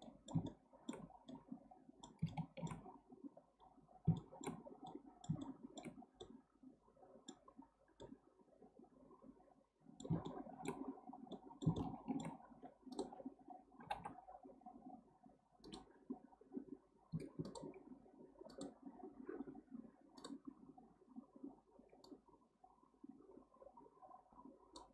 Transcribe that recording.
(no speech)